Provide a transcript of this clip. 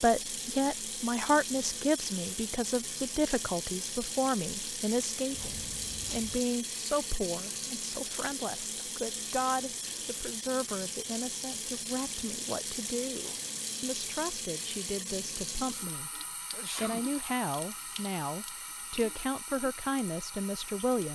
but yet my heart misgives me because of the difficulties before me in escaping, and being so poor and so friendless. Good God, the preserver of the innocent, direct me what to do. Mistrusted she did this to pump me, and I knew how, now, to account for her kindness to Mr. William.